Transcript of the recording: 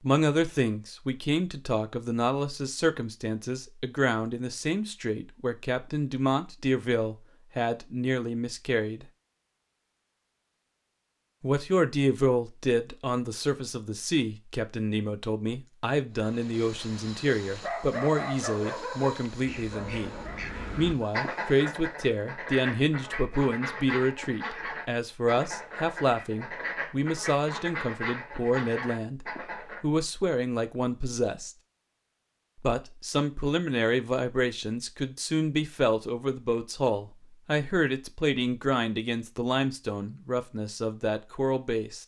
Among other things, we came to talk of the Nautilus's circumstances aground in the same strait where Captain Dumont d'Urville had nearly miscarried. What your d'Urville did on the surface of the sea, Captain Nemo told me, I've done in the ocean's interior, but more easily, more completely than he. Meanwhile, crazed with terror, the unhinged Papuans beat a retreat. As for us, half laughing, we massaged and comforted poor Ned Land, who was swearing like one possessed. But some preliminary vibrations could soon be felt over the boat's hull. I heard its plating grind against the limestone roughness of that coral base,